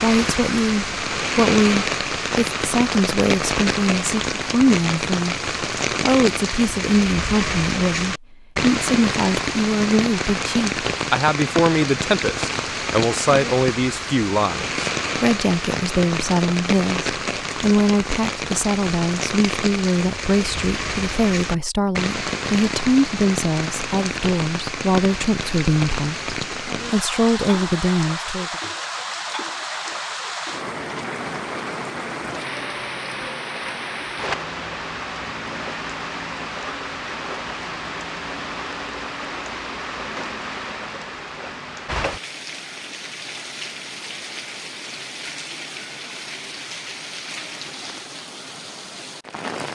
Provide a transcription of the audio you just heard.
It's Saffron's way of sprinkling a secret formula for me. Oh, it's a piece of Indian compliment, really. It signifies that you are a very big chief. I have before me The Tempest, and will cite only these few lines. Red Jacket was there saddling the hills, and when I packed the saddlebags, we flew rode up Bray Street to the ferry by starlight. They had turned themselves out of doors while their trunks were being packed, and strolled over the downs toward the...